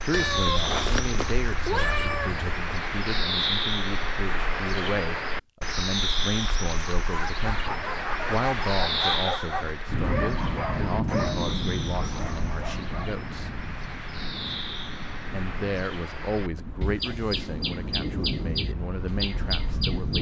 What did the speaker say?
Seriously now, only a day or so after the bridge had been completed and the intermediate bridge cleared away, a tremendous rainstorm broke over the country. Wild dogs are also very destructive and often cause great losses among our sheep and goats. And there was always great rejoicing when a capture was made in one of the many traps that were laid